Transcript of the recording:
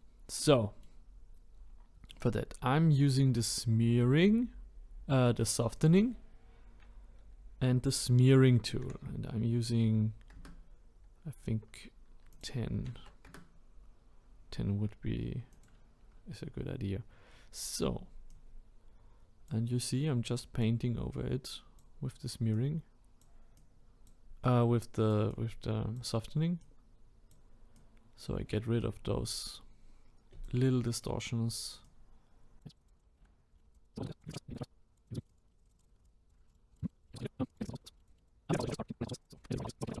So for that, I'm using the smearing, the softening, and the smearing tool, and I'm using, I think 10 is a good idea. So, and you see I'm just painting over it with the smearing, with the softening, so I get rid of those little distortions.